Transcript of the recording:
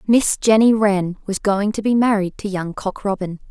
Miss Jenny Wren was going to be married to young Cock Robin.